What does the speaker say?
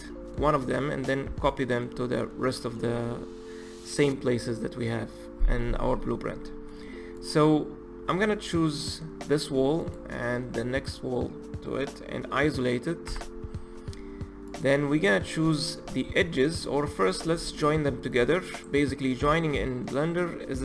one of them and then copy them to the rest of the same places that we have in our blueprint. So I'm gonna choose this wall and the next wall to it and isolate it. Then we're gonna choose the edges, or first let's join them together. Basically joining in Blender is